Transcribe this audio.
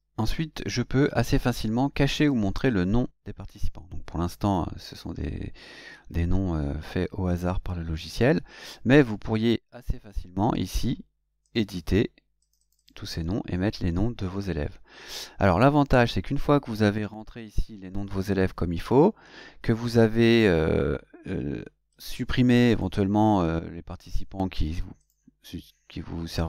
Ensuite, je peux assez facilement cacher ou montrer le nom des participants. Donc pour l'instant, ce sont des noms faits au hasard par le logiciel, mais vous pourriez assez facilement ici éditer tous ces noms et mettre les noms de vos élèves. Alors l'avantage, c'est qu'une fois que vous avez rentré ici les noms de vos élèves comme il faut, que vous avez supprimé éventuellement les participants qui vous servent